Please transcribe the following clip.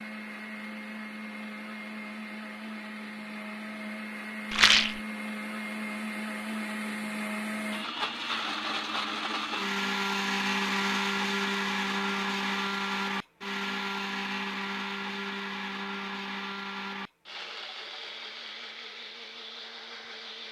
(no speech)